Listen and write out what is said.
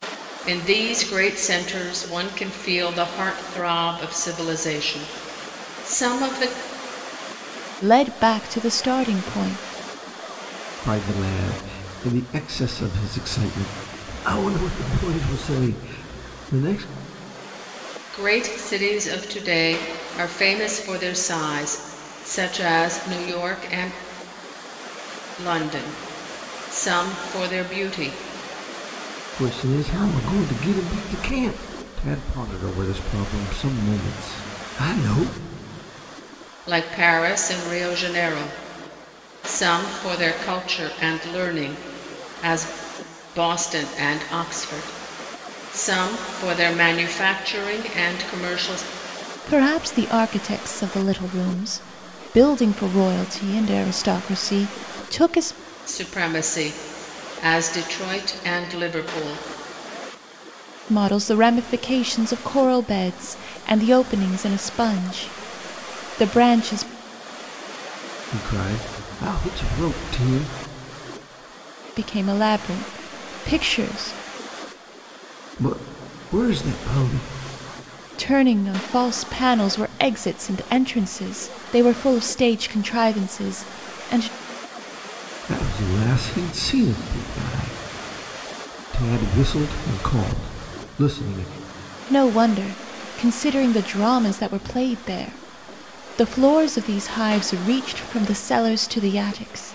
In these great centers, one can feel the heartthrob of civilization. Some of the led back to the starting point, cried the lad in the excess of his excitement. I wonder what the boys will say. The next great cities of today are famous for their size, such as New York and London. Some for their beauty. Question is, how am I going to get him back to camp? Tad pondered over this problem some moments. I know. Like Paris and Rio de Janeiro. Some for their culture and learning, as Boston and Oxford. Some for their manufacturing and commercial. Perhaps the architects of the little rooms, building for royalty and aristocracy, took as supremacy, as Detroit and Liverpool. Models the ramifications of coral beds and the openings in a sponge. The branches, he cried. I'll hitch a rope, Tim. Became a labyrinth. Pictures. But where's that pony? Turning on false panels were exits and entrances. They were full of stage contrivances, and that was the last he'd seen of the guy. Tad whistled and called, listening. No wonder, considering the dramas that were played there. The floors of these hives reached from the cellars to the attics.